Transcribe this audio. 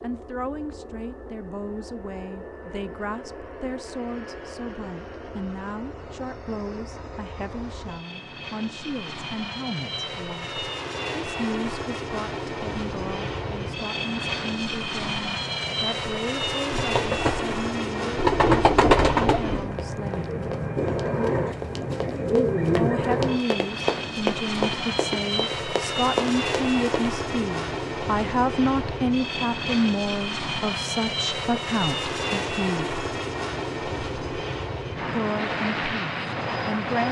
and throwing straight their bows away, they grasped their swords so bright, and now sharp blows, a heavy shower, on shields and helmets bore. This news was brought to Edinburgh in Scotland's angry days, that brave old Douglas suddenly was slain. Oh, heavy news, King James would say, Scotland can witness too. I have not any captain more of such account as he. Poor and peace, and grand